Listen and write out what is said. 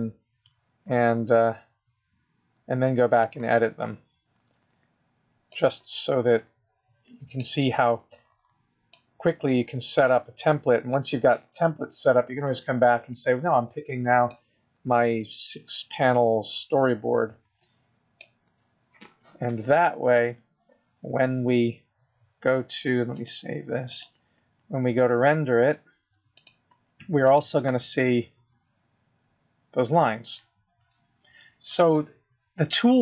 and then go back and edit them, just so that you can see how quickly you can set up a template. And once you've got the template set up, you can always come back and say, well, no, I'm picking now my 6-panel storyboard. And that way, when we go to, let me save this, when we go to render it, we're also going to see those lines. So the tool